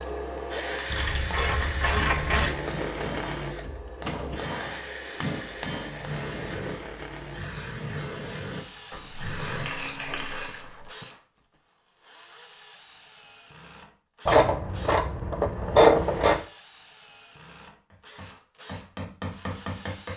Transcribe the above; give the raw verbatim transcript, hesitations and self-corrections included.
(no speech)